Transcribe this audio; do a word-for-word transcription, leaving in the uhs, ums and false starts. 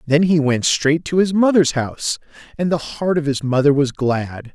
Then he went straight to his mother's house, and the heart of his mother was glad.